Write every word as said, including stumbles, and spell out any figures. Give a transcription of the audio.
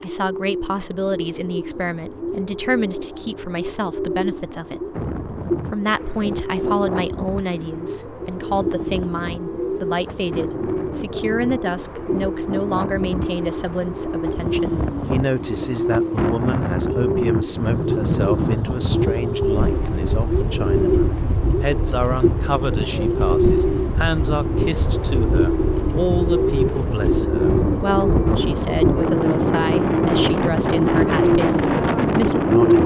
I saw great possibilities in the experiment and determined to keep for myself the benefits of it. From that point, I followed my own ideas and called the thing mine. The light faded. Secure in the dusk, Noakes no longer maintained a semblance of attention. He notices that the woman has opium smoked herself into a strange likeness of the Chinaman. Heads are uncovered as she passes. Hands are kissed to her. All the people bless her. Well, she said with a little sigh as she thrust in her hat pins. Missus Nodded.